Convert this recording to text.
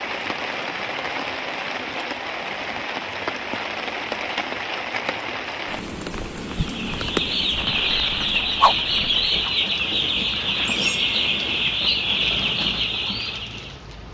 (no speech)